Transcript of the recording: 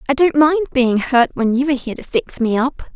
I don't mind being hurt when you were here to fix me up.